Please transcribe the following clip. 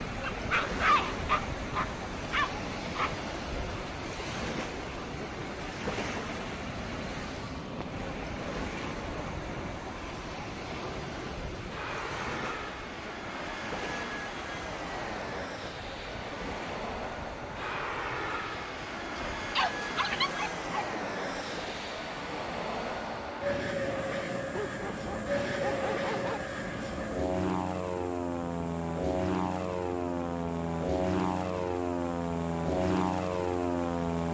(no speech)